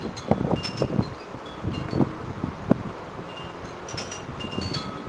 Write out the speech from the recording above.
(no speech)